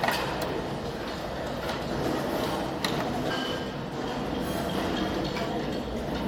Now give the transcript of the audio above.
(no speech)